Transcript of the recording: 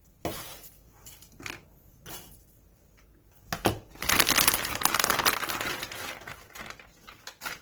(no speech)